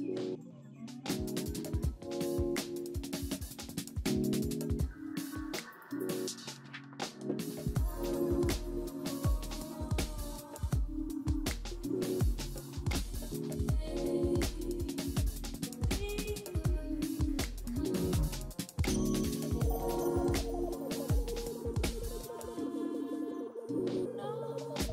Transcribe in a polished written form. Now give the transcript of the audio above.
(no speech)